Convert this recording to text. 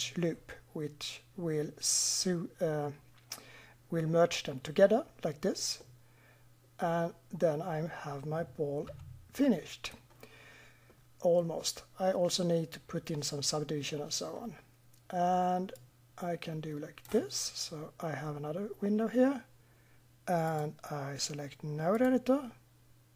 loop, which will merge them together like this, and then I have my ball finished. Almost. I also need to put in some subdivision and so on, and I can do like this. So I have another window here, and I select Node Editor,